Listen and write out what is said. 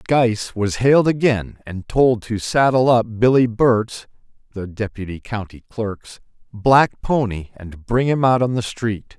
Geis was hailed again and told to saddle up Billy Burt's, the deputy county clerk's, black pony and bring him out on the street.